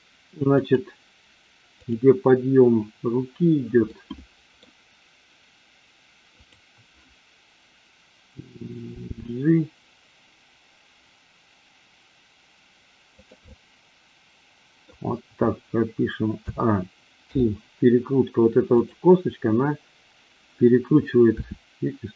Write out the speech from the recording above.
Значит, где подъем руки идет, G, вот так пропишем А, и перекрутка, вот эта вот косточка, она перекручивает, видите,